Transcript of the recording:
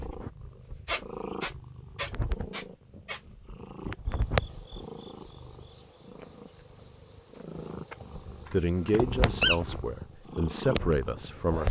That engage us elsewhere and separate us from our